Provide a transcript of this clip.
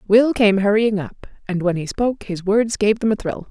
Will came hurrying up, and when he spoke his words gave them a thrill.